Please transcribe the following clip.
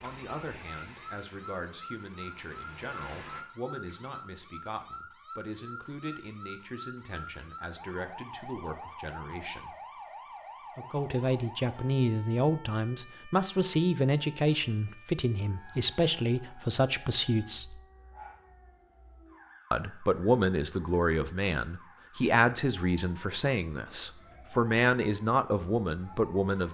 On the other hand, as regards human nature in general, woman is not misbegotten, but is included in nature's intention as directed to the work of generation. A cultivated Japanese of the old times must receive an education fitting him, especially for such pursuits. But woman is the glory of man. He adds his reason for saying this. For man is not of woman, but woman of